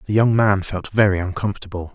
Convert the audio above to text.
The young man felt very uncomfortable.